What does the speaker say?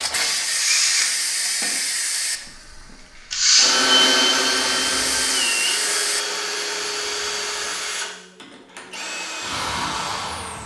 (no speech)